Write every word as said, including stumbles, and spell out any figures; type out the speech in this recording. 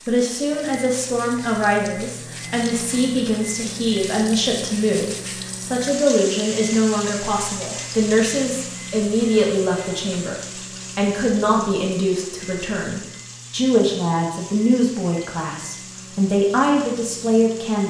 But as soon as a storm arises, and the sea begins to heave and the ship to move, such a delusion is no longer possible. The nurses immediately left the chamber, and could not be induced to return. Jewish lads of the newsboy class, and they eyed the display of candy